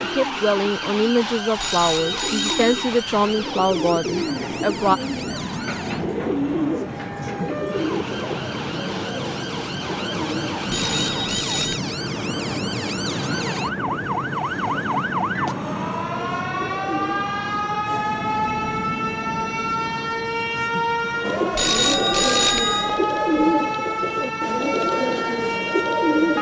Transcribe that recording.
kept dwelling on images of flowers. Did you fancy the charming flower garden? A bright